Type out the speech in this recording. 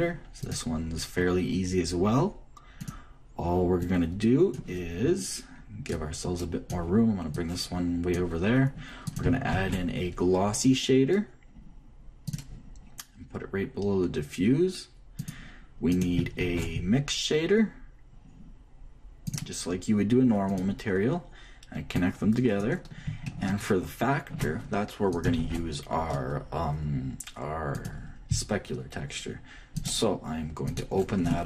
So this one's fairly easy as well. All we're going to do is give ourselves a bit more room. I'm going to bring this one way over there. We're going to add in a glossy shader and put it right below the diffuse. We need a mix shader, just like you would do a normal material, and connect them together. And for the factor, that's where we're going to use our specular texture. So I'm going to open that